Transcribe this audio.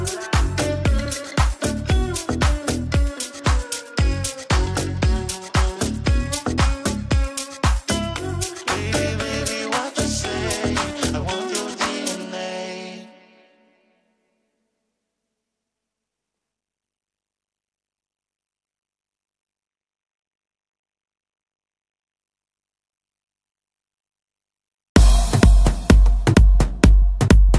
(no speech)